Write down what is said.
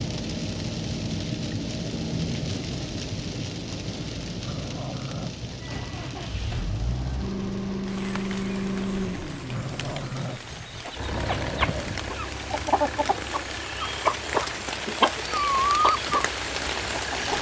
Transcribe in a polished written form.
(no speech)